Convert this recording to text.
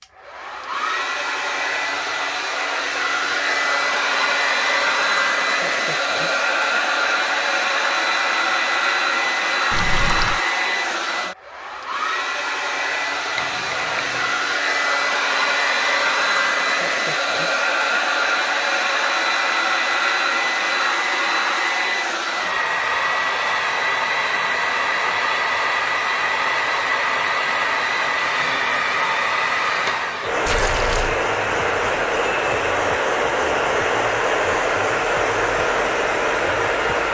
(no speech)